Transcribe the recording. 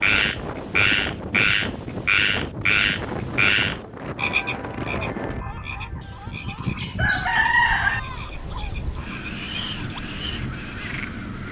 (no speech)